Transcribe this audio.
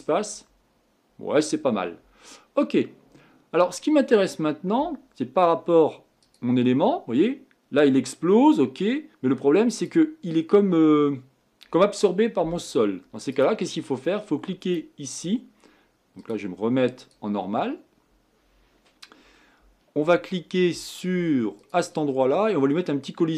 se passe? Ouais, c'est pas mal. Ok. Alors, ce qui m'intéresse maintenant, c'est par rapport à mon élément, vous voyez, là, il explose, ok, mais le problème, c'est qu'il est comme absorbé par mon sol. Dans ces cas-là, qu'est-ce qu'il faut faire? Il faut cliquer ici. Donc là, je vais me remettre en normal. On va cliquer à cet endroit-là et on va lui mettre un petit collision.